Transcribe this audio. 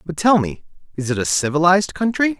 But tell me, is it a civilized country?